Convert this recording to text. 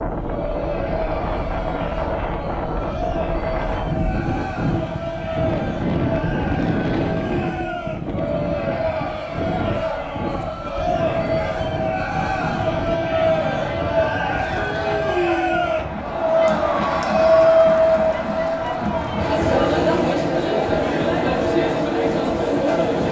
(no speech)